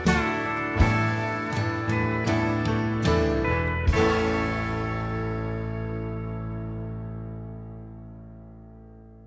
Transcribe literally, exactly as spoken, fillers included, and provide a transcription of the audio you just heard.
(no speech)